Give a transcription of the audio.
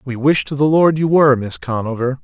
We wish to the Lord you were, Miss Conover.